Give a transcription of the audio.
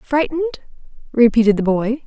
"Frightened?" repeated the boy.